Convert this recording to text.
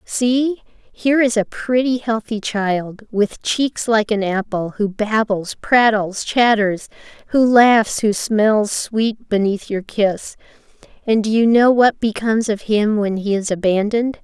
See, here is a pretty healthy child with cheeks like an apple, who babbles, prattles, chatters, who laughs, who smells sweet beneath your kiss. And do you know what becomes of him when he is abandoned?